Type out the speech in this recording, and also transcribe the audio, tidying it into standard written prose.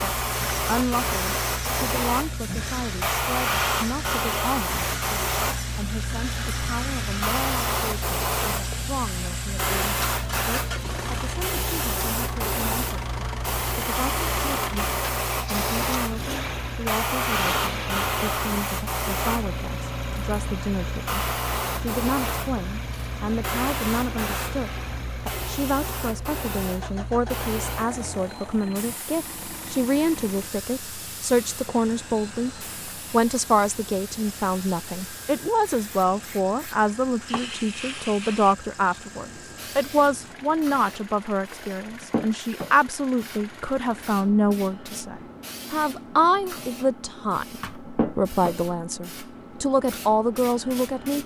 Unluckily, he belonged to a society spread not to get on, and his sense of the power of a moral obligation was a strong notion of duty, which, at the same achievement when he first mentioned, was about to take him, and thinking over, he also had and returned the flower pots to dress the dinner table. He did not explain, and the child would not have understood, that she vouched for a special donation for the case as a sort of a commemorative gift. She re-entered the thicket, searched the corners boldly, went as far as the gate, and found nothing. It was as well, for, as the little teacher told the doctor afterwards, it was one notch above her experience, and she absolutely could have found no word to say. "Have I the time," replied the Lancer, "to look at all the girls who look at me?